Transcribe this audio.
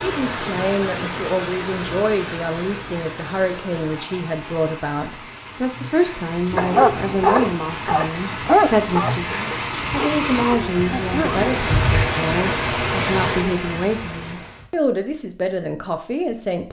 He didn't claim that Mr. Orgreave enjoyed the unleashing of the hurricane which he had brought about. "That's the first time I've ever known him off playing," said Mr. Reed. "I've always imagined he had a better time at this ball. That cannot be taken away from him." "Hilda, this is better than coffee, as St.